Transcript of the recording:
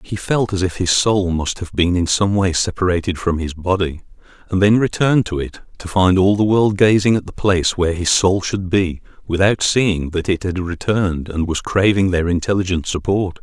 He felt as if his soul must have been in some way separated from his body, and then returned to it to find all the world gazing at the place where his soul should be, without seeing that it had returned and was craving their intelligent support.